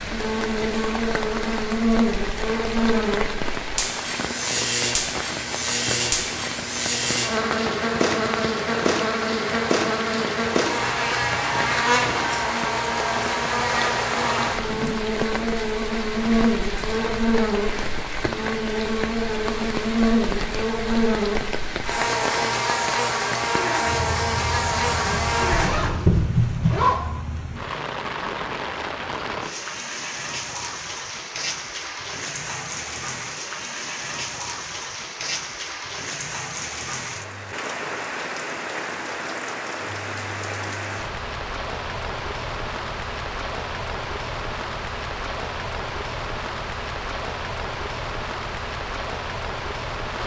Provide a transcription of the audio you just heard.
(no speech)